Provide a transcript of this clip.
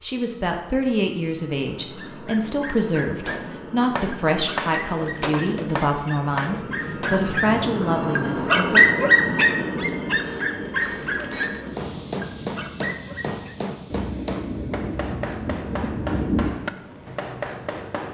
She was about 38 years of age, and still preserved, not the fresh, high-colored beauty of the Basse Normande, but a fragile loveliness.